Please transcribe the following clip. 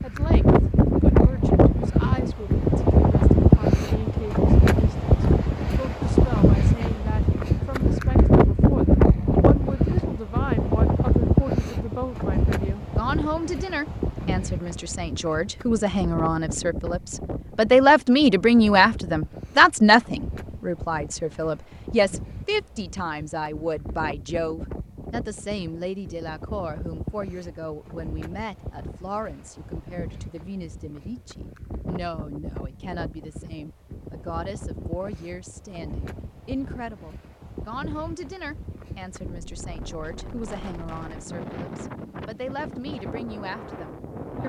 At length, a good merchant, whose eyes were mentally resting upon the game tables in the distance, broke the spell by saying that, from the spectacle before them, one would little divine what other quarters of the boat might reveal. "Gone home to dinner," answered Mr. St. George, who was a hanger-on of Sir Philip's. "But they left me to bring you after them." "That's nothing," replied Sir Philip. "Yes, 50 times I would, by Jove." "Not the same Lady Delacour whom 4 years ago, when we met at Florence, you compared to the Venus de Medici." No, it cannot be the same. A goddess of 4 years' standing. Incredible." "Gone home to dinner," answered Mr. St. George, who was a hanger-on of Sir Philip's. "But they left me to bring you after them."